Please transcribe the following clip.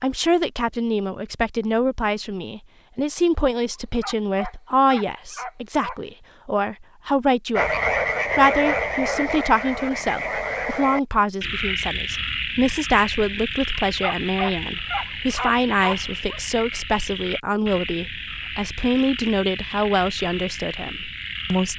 I'm sure that Captain Nemo expected no replies from me, and it seemed pointless to pitch in with, "Ah, yes, exactly," or "How right you are." Rather, he was simply talking to himself, with long pauses between sentences. Mrs. Dashwood looked with pleasure at Marianne, whose fine eyes were fixed so expressively on Willoughby, as plainly denoted how well she understood him. "Most